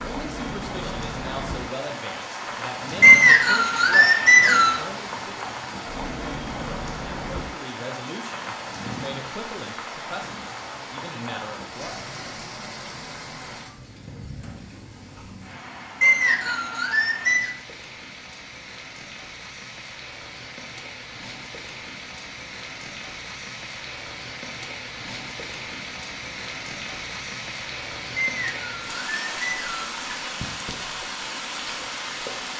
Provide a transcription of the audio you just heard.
Early superstition is now so well advanced that many of the first floods are as early as 6,000 years ago, and Mercury resolution is made equivalent to custom, even in matter of floods.